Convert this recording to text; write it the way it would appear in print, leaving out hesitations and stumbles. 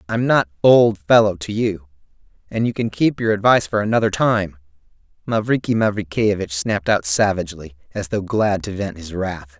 I'm not old fellow to you, and you can keep your advice for another time." Mavriky Mavrikyevich snapped out savagely, as though glad to vent his wrath.